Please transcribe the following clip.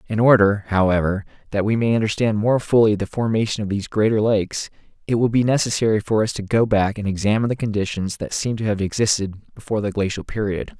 In order, however, that we may understand more fully the formation of these greater lakes, it will be necessary for us to go back and examine the conditions that seem to have existed before the glacial period.